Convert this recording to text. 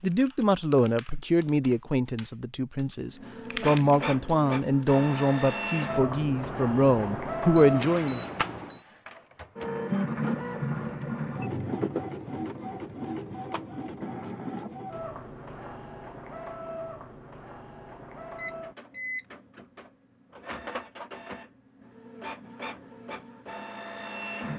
The Duc de Matalona procured me the acquaintance of the two princes, Don Marc Antoine and Don Jean Baptiste Borghese from Rome, who were enjoying